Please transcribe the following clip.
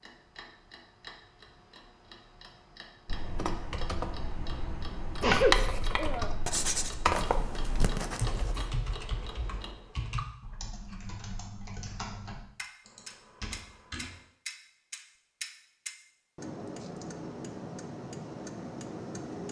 (no speech)